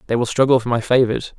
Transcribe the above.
they will struggle for my favours.